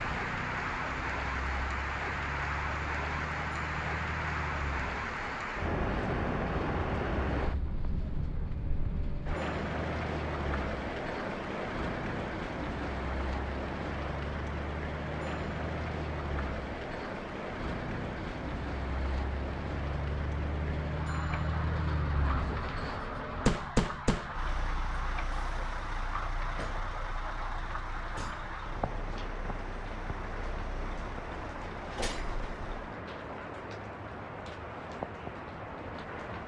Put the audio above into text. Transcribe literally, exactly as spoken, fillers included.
(no speech)